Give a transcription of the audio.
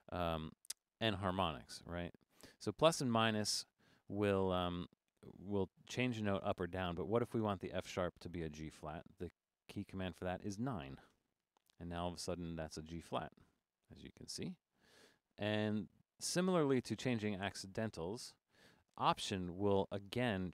n harmonics, right? So plus and minus will change a note up or down, but what if we want the F sharp to be a G flat? The key command for that is 9. And now all of a sudden that's a G flat, as you can see. And similarly to changing accidentals, option will again